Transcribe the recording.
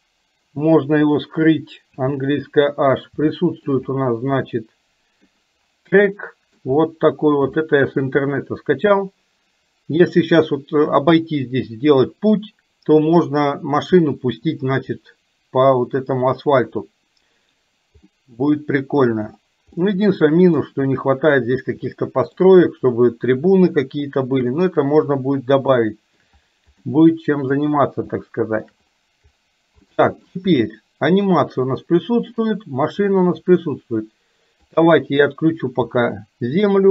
Можно его скрыть. Английское H. Присутствует у нас, значит, трек. Вот такой вот. Это я с интернета скачал. Если сейчас вот обойти здесь, сделать путь, то можно машину пустить, значит, по вот этому асфальту. Будет прикольно. Единственный минус, что не хватает здесь каких-то построек, чтобы трибуны какие-то были. Но это можно будет добавить. Будет чем заниматься, так сказать. Так, теперь анимация у нас присутствует, машина у нас присутствует. Давайте я отключу пока землю.